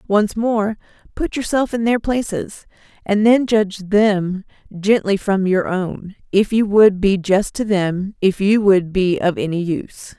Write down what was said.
Once more, put yourself in their places, and then judge them gently from your own, if you would be just to them, if you would be of any use.